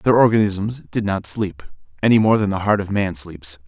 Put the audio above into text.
Their organisms did not sleep, any more than the heart of man sleeps.